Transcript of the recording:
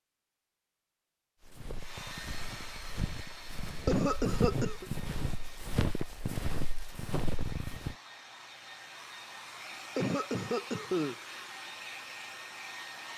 (no speech)